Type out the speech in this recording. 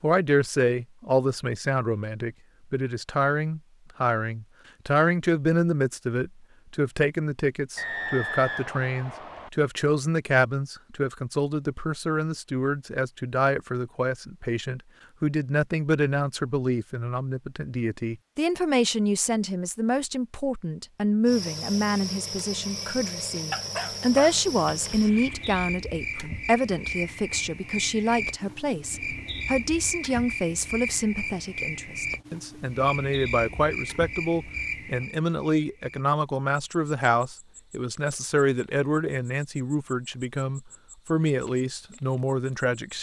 For I dare say all this may sound romantic, but it is tiring to have been in the midst of it, to have taken the tickets, to have cut the trains, to have chosen the cabins, to have consulted the purser and the stewards as to diet for the quiescent patient, who did nothing but announce her belief in an omnipotent deity. The information you sent him is the most important and moving a man in his position could receive. And there she was, in a neat gown and apron, evidently a fixture because she liked her place, her decent young face full of sympathetic interest. And dominated by a quite respectable and eminently economical master of the house, it was necessary that Edward and Nancy Rufford should become, for me at least, no more than tragic